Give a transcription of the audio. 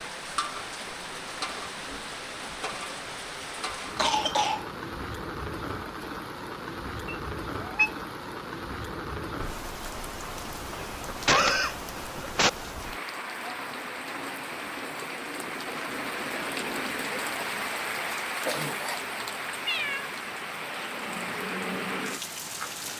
(no speech)